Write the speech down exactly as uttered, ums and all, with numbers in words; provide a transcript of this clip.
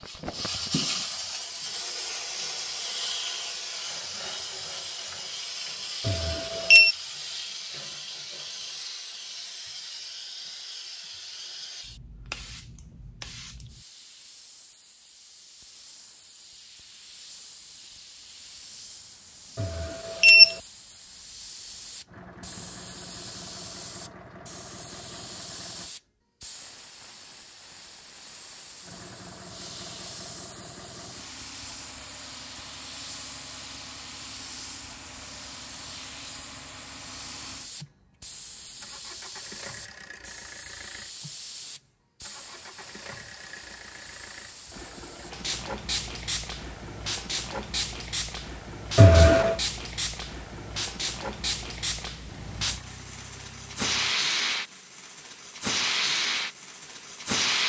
(no speech)